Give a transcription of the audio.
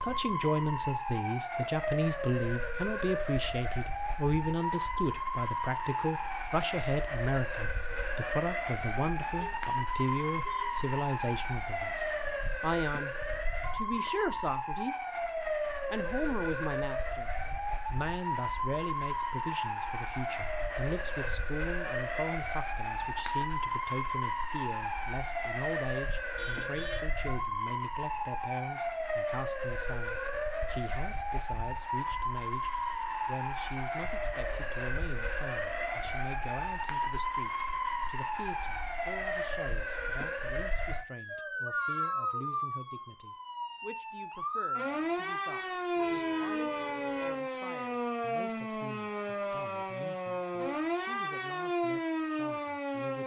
Such enjoyments as these the Japanese believe cannot be appreciated or even understood by the practical, rush-ahead American, the product of the wonderful but material civilization of the West. Ion: To be sure, Socrates. And Homer was my master. A man thus rarely makes provisions for the future, and looks with scorn on foreign customs which seem to betoken a fear lest in old age ungrateful children may neglect their parents and cast them aside. She has, besides, reached an age when she is not expected to remain at home, and she may go out into the streets, to the theatre, or other shows, without the least restraint or fear of losing her dignity. Which do you prefer, to be thought, honest or inspired? Most of whom have died in infancy, she was at last left childless, and